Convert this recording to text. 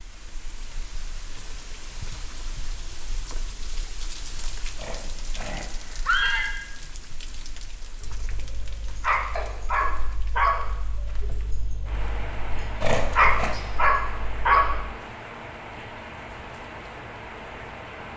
(no speech)